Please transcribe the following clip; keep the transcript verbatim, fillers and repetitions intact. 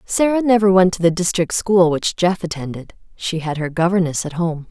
Sarah never went to the district school which Jeff attended. She had her governess at home.